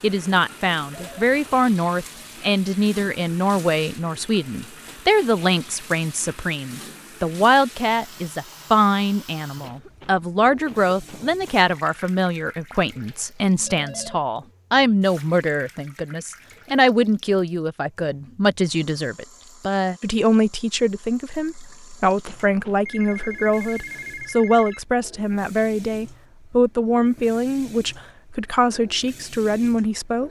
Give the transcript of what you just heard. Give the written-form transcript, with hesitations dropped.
It is not found very far north and neither in Norway nor Sweden. There the lynx reigns supreme. The wildcat is a fine animal, of larger growth than the cat of our familiar acquaintance, and stands tall. I'm no murderer, thank goodness, and I wouldn't kill you if I could, much as you deserve it. But did he only teach her to think of him? Not with the frank liking of her girlhood, so well expressed to him that very day, but with the warm feeling which could cause her cheeks to redden when he spoke?